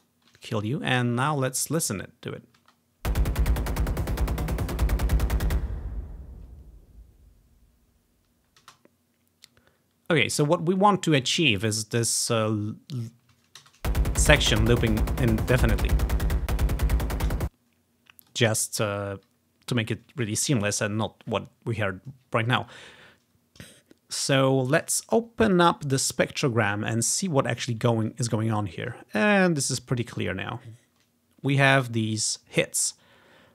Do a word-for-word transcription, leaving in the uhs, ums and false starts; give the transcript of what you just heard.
kill you. And now let's listen it to it. Okay, so what we want to achieve is this uh, section looping indefinitely. Just uh, to make it really seamless and not what we heard right now. So let's open up the spectrogram and see what actually going is going on here. And this is pretty clear now. We have these hits.